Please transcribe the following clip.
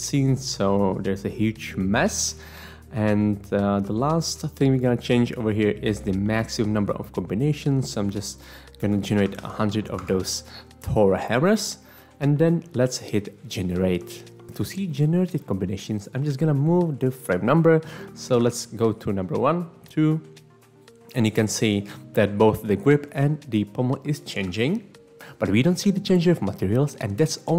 scene, so there's a huge mess. And the last thing we're gonna change over here is the maximum number of combinations. So I'm just gonna generate 100 of those Thor hammers, and then let's hit generate. To see generated combinations, I'm just gonna move the frame number. So let's go to number 1, 2, and you can see that both the grip and the pommel is changing, but we don't see the change of materials, and that's only